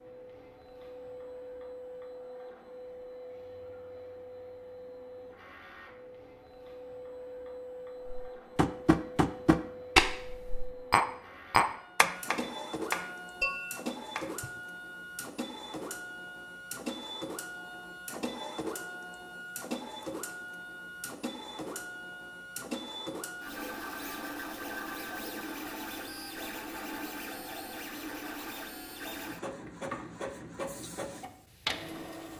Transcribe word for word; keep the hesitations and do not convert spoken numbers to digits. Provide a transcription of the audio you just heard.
(no speech)